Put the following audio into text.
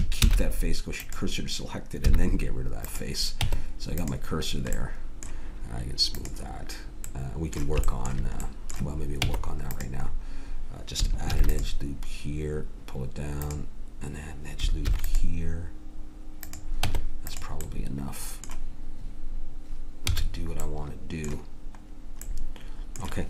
keep that face cursor selected and then get rid of that face. So I got my cursor there. I can smooth that. We can work on, well, maybe we'll work on that right now. Just add an edge loop here, pull it down, and add an edge loop here. That's probably enough to do what I want to do. Okay,